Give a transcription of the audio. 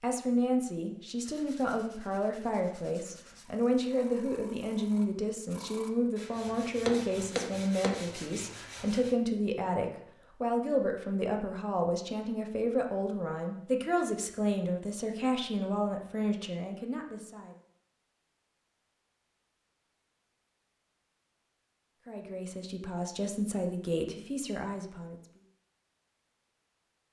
As for Nancy, she stood in front of the parlor fireplace, and when she heard the hoot of the engine in the distance, she removed the 4 mortuary vases from the mantelpiece and took them to the attic, while Gilbert from the upper hall was chanting a favorite old rhyme. The girls exclaimed over the Circassian walnut furniture and could not decide. Cried Grace as she paused just inside the gate to feast her eyes upon its beauty.